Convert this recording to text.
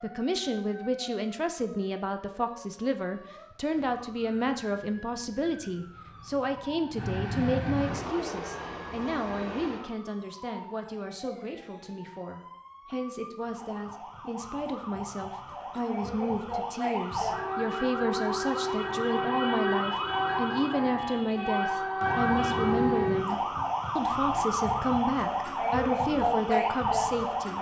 The commission with which you entrusted me about the fox's liver turned out to be a matter of impossibility, so I came today to make my excuses, and now I really can't understand what you are so grateful to me for." Hence it was that, in spite of myself, I was moved to tears. "Your favors are such that during all my life, and even after my death, I must remember them. Old foxes have come back, out of fear for their cubs' safety.